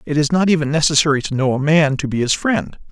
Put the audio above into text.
It is not even necessary to know a man to be his friend.